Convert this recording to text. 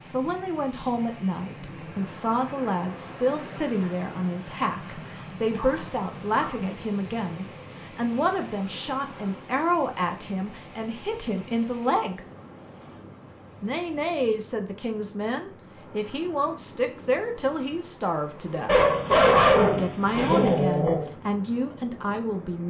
So when they went home at night and saw the lad still sitting there on his hack, they burst out laughing at him again, and one of them shot an arrow at him and hit him in the leg. "Nay, nay," said the king's men, "if he won't stick there till he's starved to death, I'll get my own again, and you and I will be